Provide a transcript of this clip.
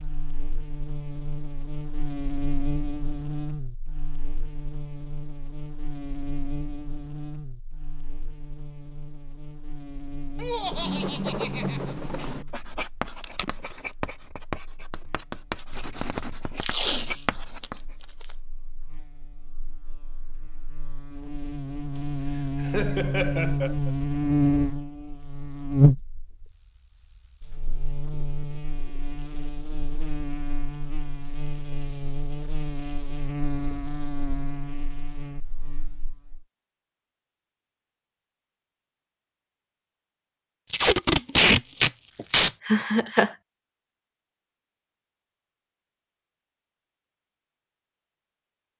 (no speech)